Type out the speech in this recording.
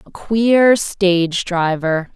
queer stage driver.